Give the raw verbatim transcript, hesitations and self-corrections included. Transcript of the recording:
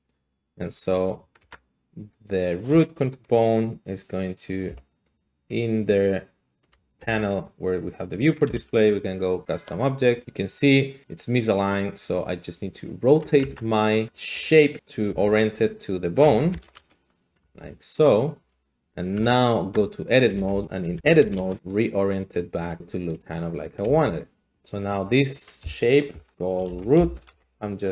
And so the root component is going to, in the panel where we have the viewport display, we can go custom object. You can see it's misaligned, so I just need to rotate my shape to orient it to the bone, like so. And now go to edit mode, and in edit mode, reorient it back to look kind of like I wanted it. So now this shape called root, I'm just